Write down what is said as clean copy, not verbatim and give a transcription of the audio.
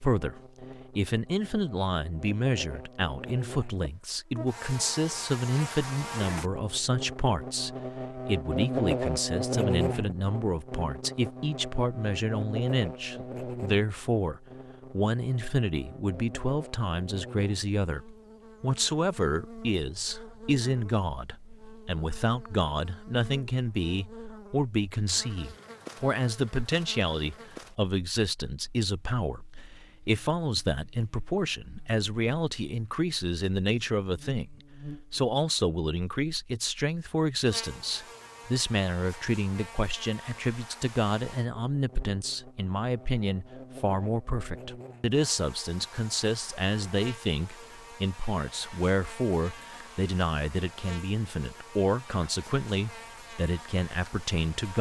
Further, if an infinite line be measured out in foot lengths, it will consist of an infinite number of such parts. It would equally consist of an infinite number of parts if each part measured only an inch. Therefore, one infinity would be 12 times as great as the other. Whatsoever is in God, and without God nothing can be or be conceived. For as the potentiality of existence is a power, it follows that in proportion as reality increases in the nature of a thing, so also will it increase its strength for existence. This manner of treating the question attributes to God an omnipotence, in my opinion, far more perfect. That his substance consists, as they think, in parts, wherefore they deny that it can be infinite, or, consequently, that it can appertain to God.